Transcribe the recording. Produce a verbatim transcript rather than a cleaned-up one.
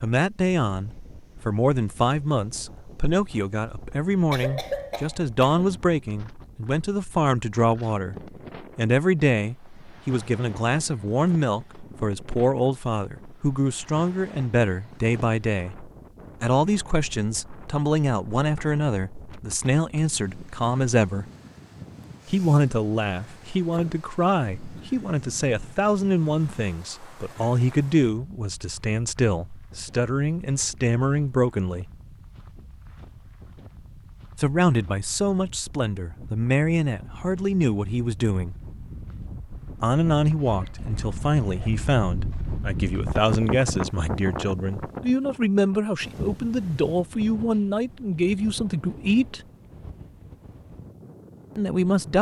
From that day on, for more than five months, Pinocchio got up every morning, just as dawn was breaking, and went to the farm to draw water. And every day, he was given a glass of warm milk for his poor old father, who grew stronger and better day by day. At all these questions, tumbling out one after another, the snail answered calm as ever. He wanted to laugh, he wanted to cry, he wanted to say a thousand and one things, but all he could do was to stand still, stuttering and stammering brokenly. Surrounded by so much splendor, the marionette hardly knew what he was doing. On and on he walked, until finally he found... I give you a thousand guesses, my dear children. Do you not remember how she opened the door for you one night and gave you something to eat? And that we must die.